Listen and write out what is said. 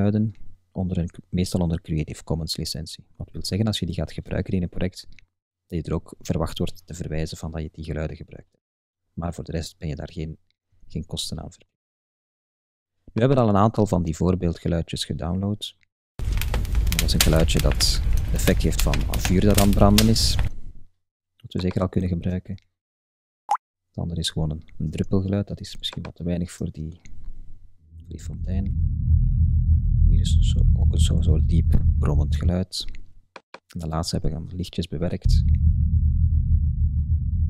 houden, meestal onder Creative Commons licentie. Wat wil zeggen, als je die gaat gebruiken in een project, dat je er ook verwacht wordt te verwijzen van dat je die geluiden gebruikt. Maar voor de rest ben je daar geen kosten aan verplicht. Nu hebben we al een aantal van die voorbeeldgeluidjes gedownload. Dat is een geluidje dat het effect heeft van een vuur dat aan het branden is. Dat we zeker al kunnen gebruiken. Het andere is gewoon een druppelgeluid. Dat is misschien wat te weinig voor die fontein. Hier is ook een zo diep brommend geluid. En de laatste heb ik dan lichtjes bewerkt.